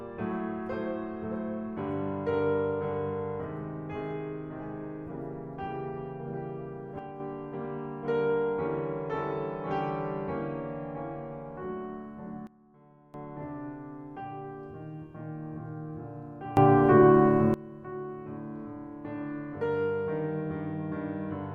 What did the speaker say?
(no speech)